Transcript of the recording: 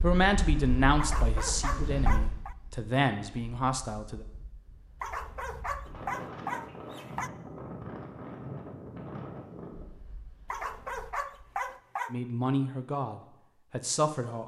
For a man to be denounced by his secret enemy, to them is being hostile to them. Made money her god, had suffered her